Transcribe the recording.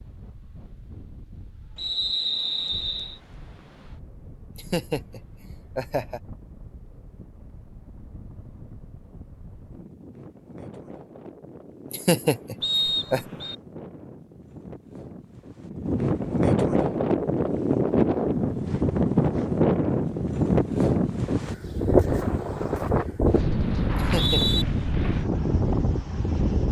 (no speech)